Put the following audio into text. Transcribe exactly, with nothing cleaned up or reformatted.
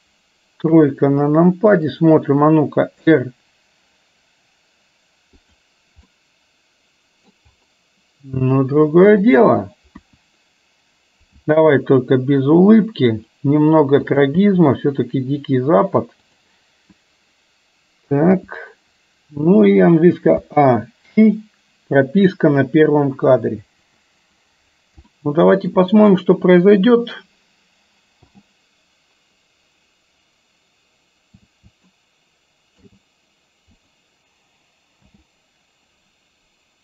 Тройка на нампаде. Смотрим, а ну-ка, R. Ну, другое дело. Давай только без улыбки. Немного трагизма. Все-таки Дикий Запад. Так. Ну и английское А. И прописка на первом кадре. Ну, давайте посмотрим, что произойдет.